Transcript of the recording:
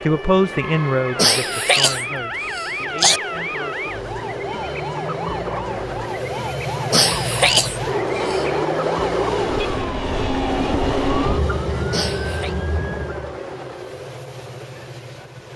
To oppose the inroads of this destroying host, the 8th Emperor...